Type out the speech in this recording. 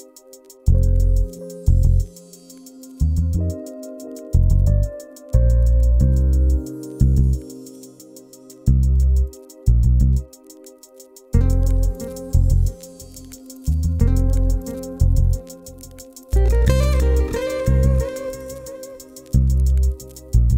(no speech)